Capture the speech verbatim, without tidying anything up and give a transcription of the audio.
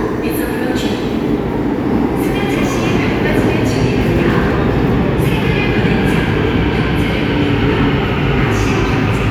(no speech)